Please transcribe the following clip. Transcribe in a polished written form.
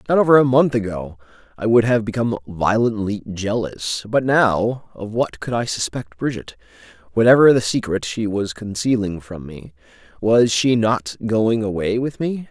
Not over a month ago, I would have become violently jealous, but now, of what could I suspect Bridget? Whatever the secret she was concealing from me, was she not going away with me?